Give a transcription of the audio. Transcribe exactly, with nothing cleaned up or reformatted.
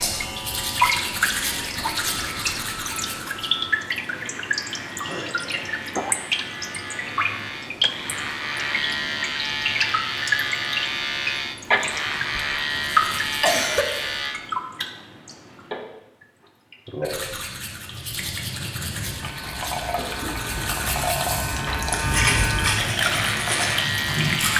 (no speech)